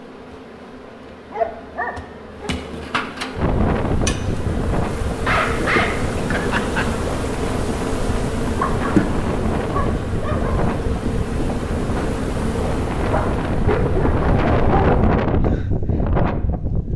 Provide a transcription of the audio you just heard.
(no speech)